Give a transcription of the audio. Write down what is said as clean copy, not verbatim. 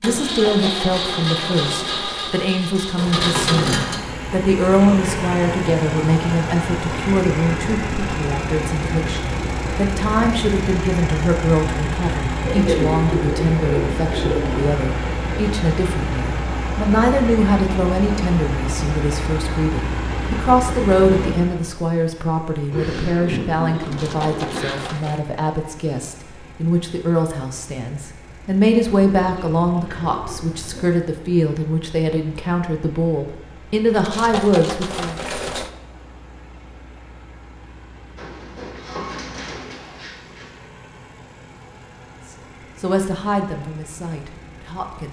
Mrs. Dale had felt from the first that Ames was coming too soon, that the Earl and the Squire together were making an effort to cure the wound too quickly after its infliction, that time should have been given to her girl to recover. Each longed to be tender and affectionate to the other, each in a different way, but neither knew how to throw any tenderness into this first greeting. He crossed the road at the end of the Squire's property, where the parish of Allington divides itself from that of Abbott's Guest, in which the Earl's house stands, and made his way back along the copse which skirted the field in which they had encountered the bull, into the high woods with so as to hide them from his sight. Hopkins